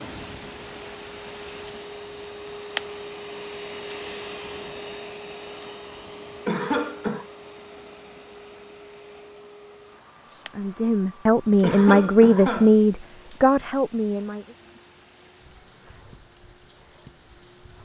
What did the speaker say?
Dim, help me in my grievous need. God help me in my...